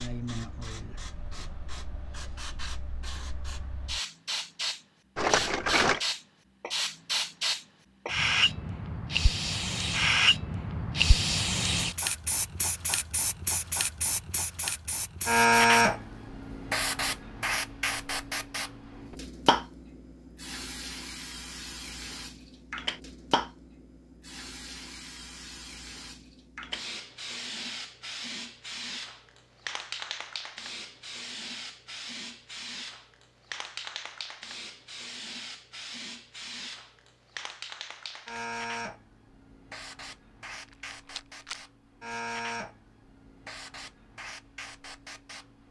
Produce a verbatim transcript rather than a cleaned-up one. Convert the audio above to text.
ay mga oil.